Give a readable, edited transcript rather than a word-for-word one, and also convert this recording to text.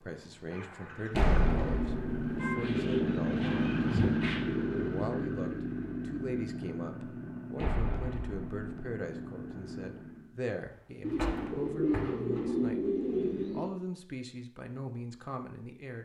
Prices ranged from $39 to $47. While we looked, two ladies came up. One of them pointed to a bird of paradise court and said, "There, over Brilliant Snipe. All of them species by no means common in the arid